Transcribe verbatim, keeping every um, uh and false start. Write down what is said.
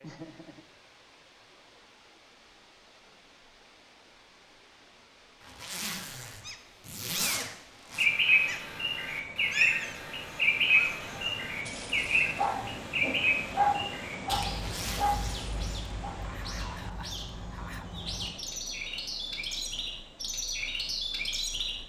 (no speech)